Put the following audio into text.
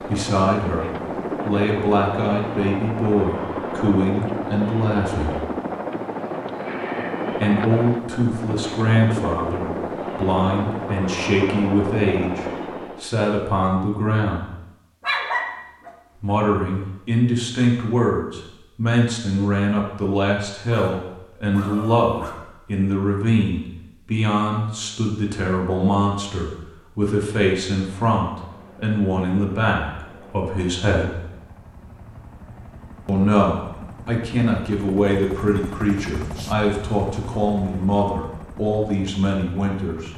Beside her lay a black-eyed baby boy, cooing and laughing. An old toothless grandfather, blind and shaky with age, sat upon the ground. Muttering indistinct words, Manston ran up the last hill, and lo, in the ravine beyond stood the terrible monster, with a face in front and one in the back of his head. Oh no, I cannot give away the pretty creature I have taught to call me mother all these many winters.